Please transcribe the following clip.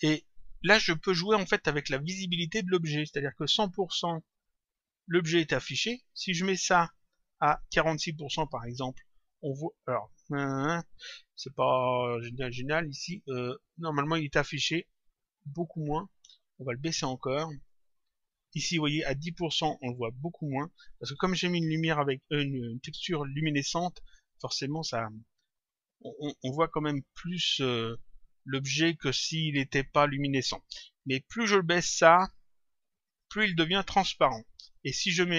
Et là, je peux jouer en fait avec la visibilité de l'objet, c'est-à-dire que 100% l'objet est affiché. Si je mets ça à 46% par exemple, on voit... Alors, c'est pas génial ici. Normalement, il est affiché beaucoup moins. On va le baisser encore. Ici, vous voyez, à 10%, on le voit beaucoup moins. Parce que comme j'ai mis une lumière avec une texture luminescente, forcément, ça, on voit quand même plus l'objet que s'il n'était pas luminescent. Mais plus je baisse ça, plus il devient transparent. Et si je mets